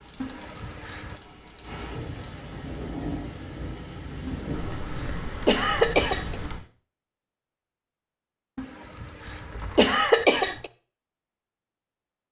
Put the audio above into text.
(no speech)